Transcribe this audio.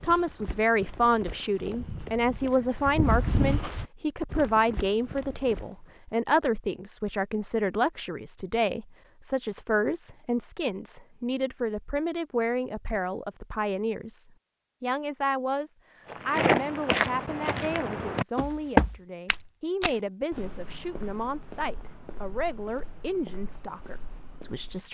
Thomas was very fond of shooting, and as he was a fine marksman, he could provide game for the table, and other things which are considered luxuries today, such as furs and skins needed for the primitive wearing apparel of the pioneers. Young as I was, I remember what happened that day like it was only yesterday. He made a business of shooting 'em on sight, a regular Injun stalker. Was just